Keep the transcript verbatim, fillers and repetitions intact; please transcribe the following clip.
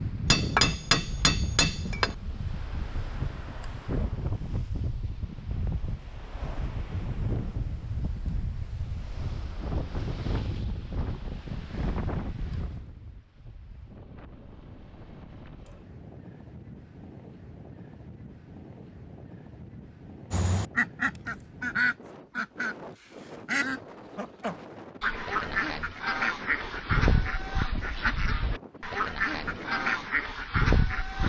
(no speech)